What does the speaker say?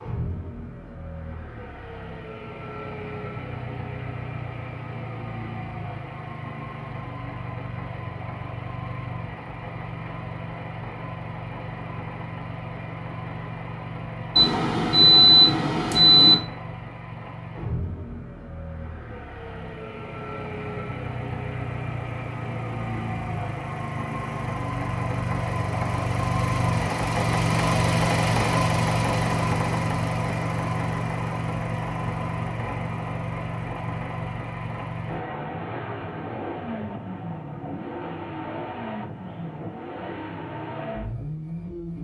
(no speech)